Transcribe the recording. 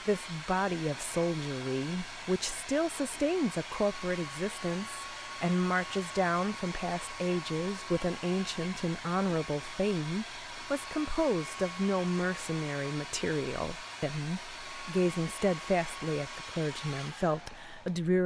This body of soldiery, which still sustains a corporate existence and marches down from past ages with an ancient and honorable fame, was composed of no mercenary material. Gazing steadfastly at the clergyman, felt a dreary